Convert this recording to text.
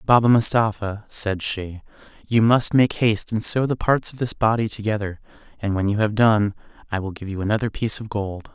"Baba Mustapha," said she, "you must make haste and sew the parts of this body together, and when you have done, I will give you another piece of gold."